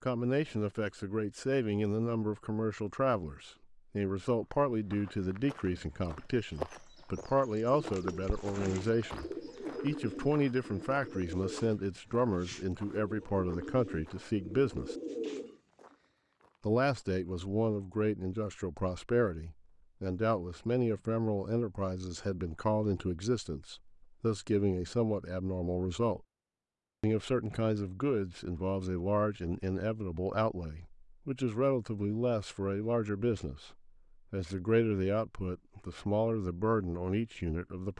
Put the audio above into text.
Combination effects a great saving in the number of commercial travelers. They result partly due to the decrease in competition, but partly also to better organization. Each of 20 different factories must send its drummers into every part of the country to seek business. The last date was one of great industrial prosperity, and doubtless many ephemeral enterprises had been called into existence, thus giving a somewhat abnormal result. Of certain kinds of goods involves a large and inevitable outlay, which is relatively less for a larger business, as the greater the output, the smaller the burden on each unit of the